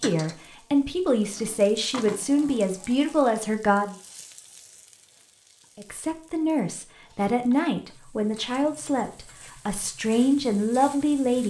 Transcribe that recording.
here, and people used to say she would soon be as beautiful as her god. Except the nurse, that at night, when the child slept, a strange and lovely lady